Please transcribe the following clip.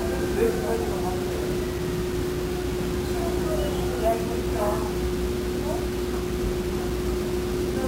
(no speech)